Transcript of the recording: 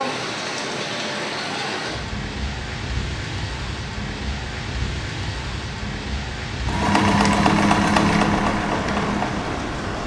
(no speech)